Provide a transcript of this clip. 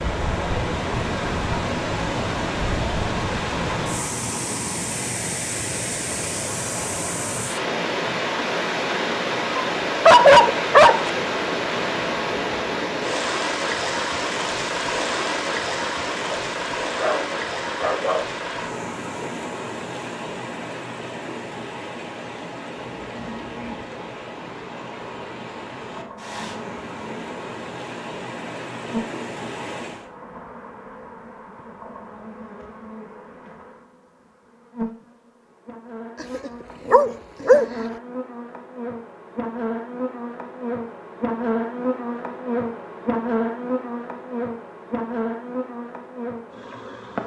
(no speech)